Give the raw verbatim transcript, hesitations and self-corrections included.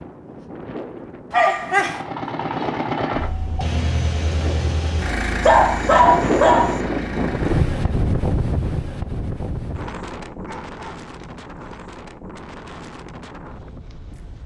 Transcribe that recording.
(no speech)